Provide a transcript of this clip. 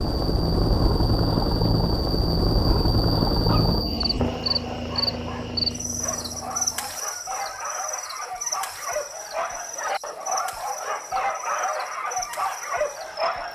(no speech)